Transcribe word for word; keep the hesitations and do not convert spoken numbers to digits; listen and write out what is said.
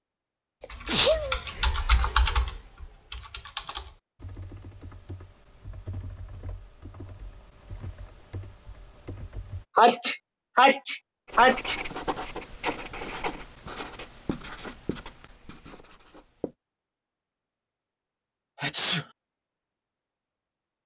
Hutch, hutch, hutch. Hutch.